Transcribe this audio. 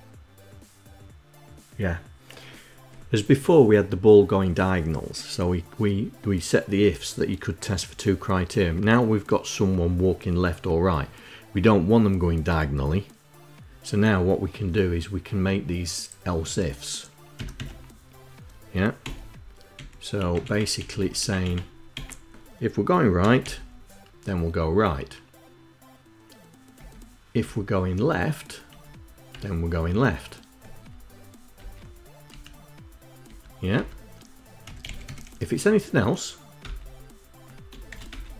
Yeah. As before, we had the ball going diagonals, so we set the ifs that you could test for 2 criteria. Now we've got someone walking left or right. We don't want them going diagonally. So now what we can do is we can make these else ifs. Yeah. So basically it's saying if we're going right, then we'll go right. If we're going left, then we're going left. Yeah. If it's anything else,